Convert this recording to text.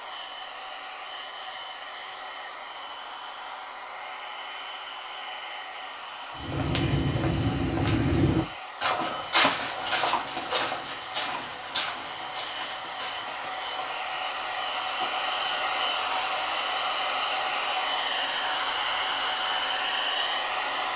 (no speech)